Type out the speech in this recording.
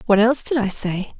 What else did I say?